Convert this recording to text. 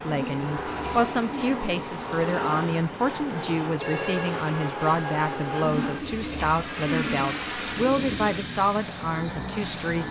Legony. While some few paces further on, the unfortunate Jew was receiving on his broad back the blows of 2 stout leather belts, wielded by the stolid arms of 2 sturdy